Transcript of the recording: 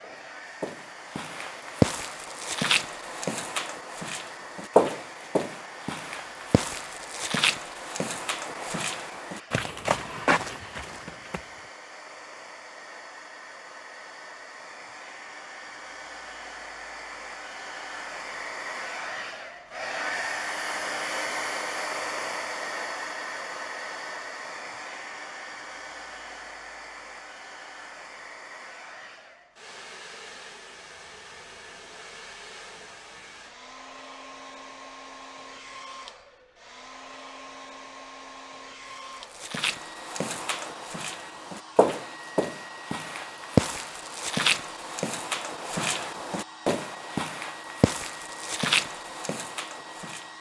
(no speech)